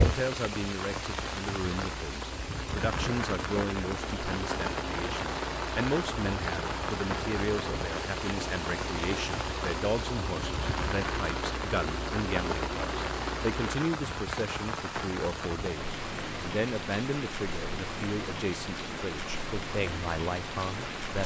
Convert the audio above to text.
Hotels are being erected in the ruins of homes. Productions are growing mostly through misstep creation. And most men have, for the materials of their happiness and recreation, their dogs and horses, lead pipes, guns, and gambling clubs. They continue this procession for 3 or 4 days, and then abandon the trigger in a field adjacent to the village. "They beg my life, Hans?